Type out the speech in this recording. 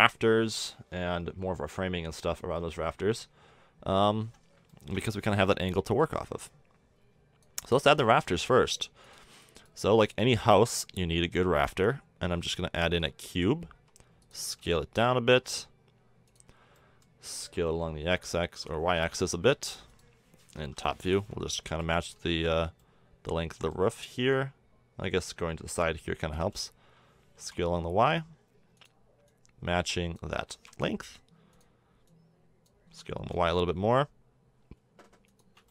rafters and more of our framing and stuff around those rafters, because we kind of have that angle to work off of. So let's add the rafters first. So like any house, you need a good rafter, and I'm just going to add in a cube, scale it down a bit, scale it along the x-axis or y-axis a bit, and top view, we'll just kind of match the length of the roof here. I guess going to the side here kind of helps. Scale along the y, matching that length. Scale on the y a little bit more.